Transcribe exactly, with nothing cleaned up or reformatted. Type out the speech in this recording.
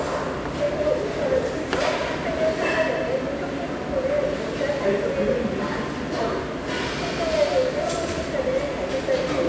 (no speech)